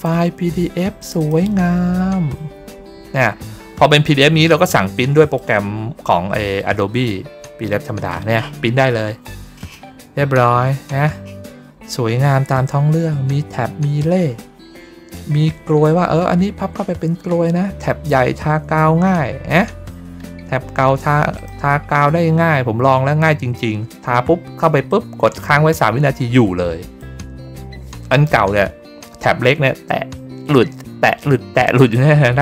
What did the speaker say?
ไฟล์ PDF สวยงามเนี่ยพอเป็น PDF นี้เราก็สั่งปริ้นด้วยโปรแกรมของAdobe PDF ธรรมดาเนี่ยปริ้นได้เลยเรียบร้อยนะสวยงามตามท้องเรื่องมีแท็บมีเลขมีกลวยว่าอันนี้พับเข้าไปเป็นกลวยนะแท็บใหญ่ทากาวง่ายแท็บเกาทากาวได้ง่ายผมลองแล้วง่ายจริงๆทาปุ๊บเข้าไปปุ๊บกดค้างไว้3 วินาทีอยู่เลยอันเก่าเนี่ยแท็บเล็กเนี่ยแตะหลุดอยู่เนี่ย